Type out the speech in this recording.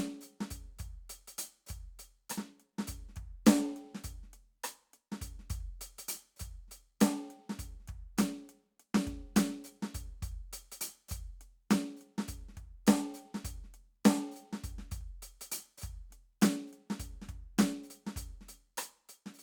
(no speech)